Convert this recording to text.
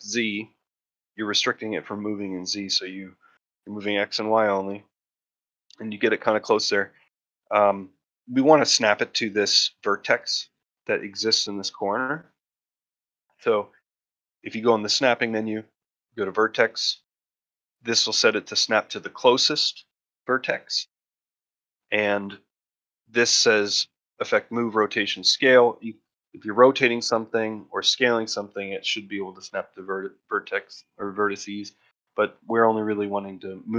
Z, you're restricting it from moving in Z, so you're moving X and Y only, and you get it kind of close there. We want to snap it to this vertex that exists in this corner. So if you go in the snapping menu, go to vertex, this will set it to snap to the closest vertex. And this says affect move, rotation, scale. If you're rotating something or scaling something, it should be able to snap to vertex or vertices, but we're only really wanting to move